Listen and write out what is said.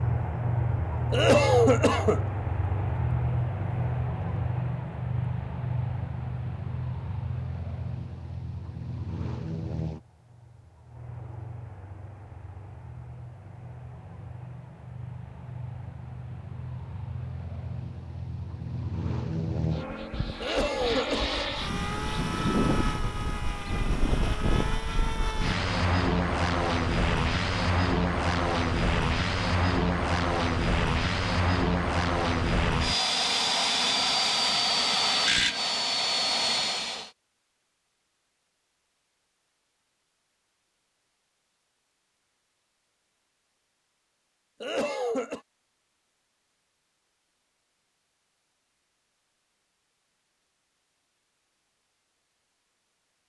(no speech)